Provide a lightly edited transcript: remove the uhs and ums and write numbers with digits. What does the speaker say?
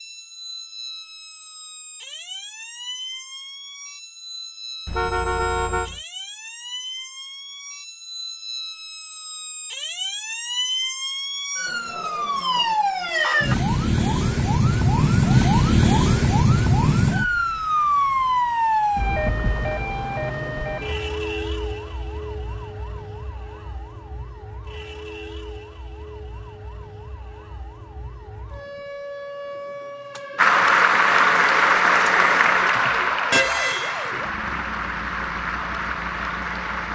(no speech)